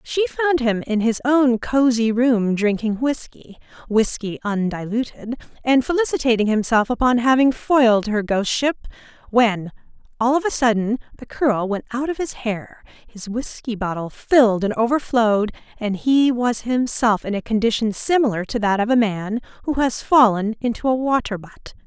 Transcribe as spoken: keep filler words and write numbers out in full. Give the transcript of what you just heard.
She found him in his own cozy room drinking whiskey, whiskey undiluted, and felicitating himself upon having foiled her ghost ship, when, all of a sudden, the curl went out of his hair, his whiskey bottle filled and overflowed, and he was himself in a condition similar to that of a man who has fallen into a water butt.